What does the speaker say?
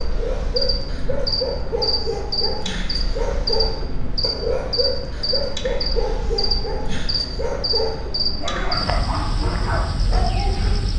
(no speech)